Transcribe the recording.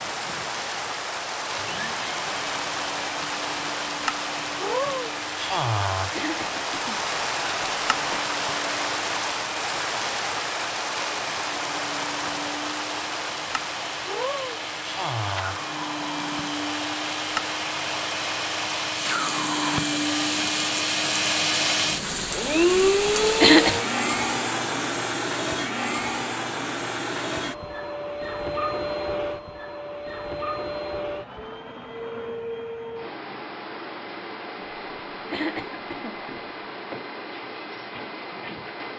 (no speech)